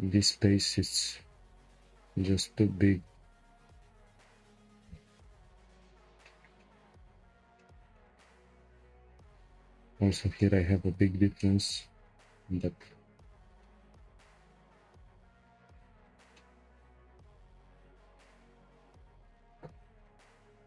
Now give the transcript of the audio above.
This space is just too big. Also here I have a big difference, but